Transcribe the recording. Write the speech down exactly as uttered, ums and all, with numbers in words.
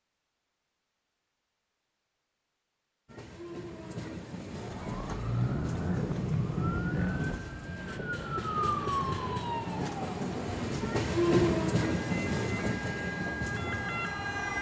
(no speech)